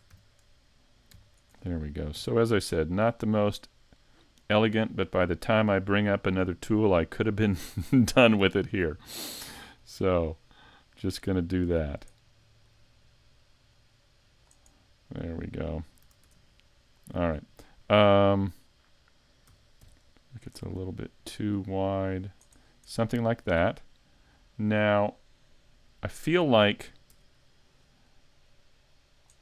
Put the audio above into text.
There we go. So as I said, not the most elegant, but by the time I bring up another tool, I could have been done with it here. So just going to do that. There we go. All right. It's a little bit too wide. Something like that. Now, I feel like